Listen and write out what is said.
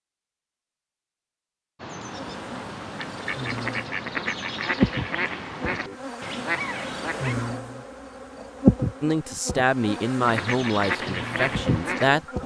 Willing to stab me in my home life and affections, that